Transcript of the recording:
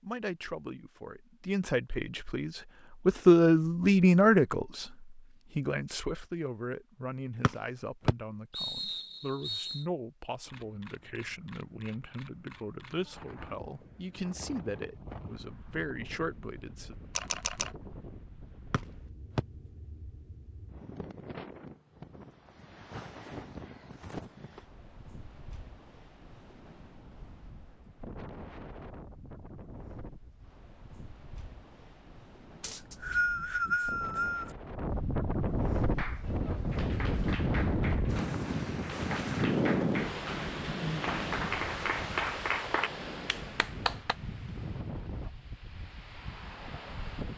Might I trouble you for it? The inside page, please, with the leading articles." He glanced swiftly over it, running his eyes up and down the columns. "There was no possible indication that we intended to go to this hotel." You can see that it was a very short-bladed system.